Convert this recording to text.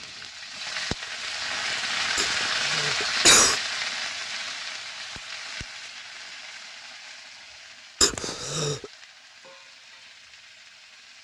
(no speech)